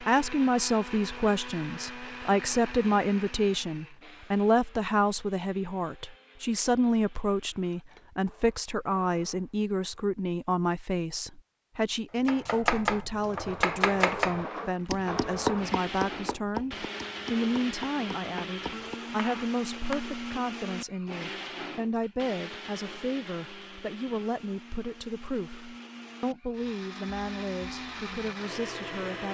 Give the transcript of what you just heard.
Asking myself these questions, I accepted my invitation, and left the house with a heavy heart. She suddenly approached me, and fixed her eyes in eager scrutiny on my face. Had she any open brutality to dread from Van Brandt as soon as my back was turned? "In the meantime," I added, "I have the most perfect confidence in you, and I beg, as a favor, that you will let me put it to the proof. I don't believe the man lives who could have resisted her at that